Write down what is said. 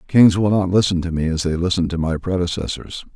Kings will not listen to me as they listened to my predecessors.